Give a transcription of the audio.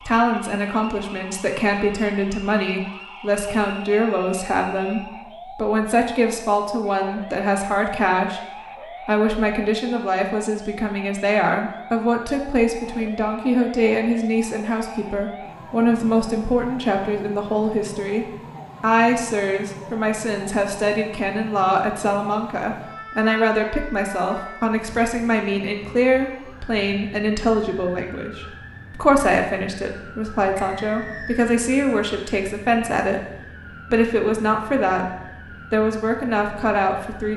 talents and accomplishments that can't be turned into money, lest Count Dirlos have them. But when such gifts fall to one that has hard cash, I wish my condition of life was as becoming as they are. Of what took place between Don Quixote and his niece and housekeeper, one of the most important chapters in the whole history. I, sirs, for my sins have studied canon law at Salamanca, and I rather pick myself on expressing my mean in clear, plain, and intelligible language. Of course I have finished it, replied Sancho, because I see your worship takes offense at it. But if it was not for that, there was work enough cut out for 3